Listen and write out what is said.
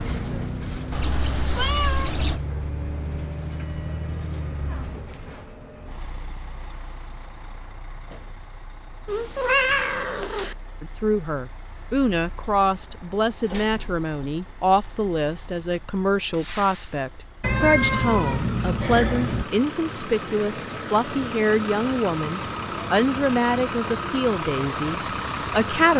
Through her. Una crossed Blessed Matrimony off the list as a commercial prospect. Trudged home, a pleasant, inconspicuous, fluffy-haired young woman, undramatic as a field daisy, a